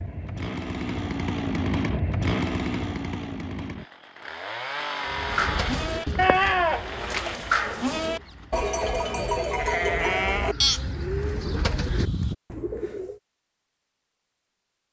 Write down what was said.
(no speech)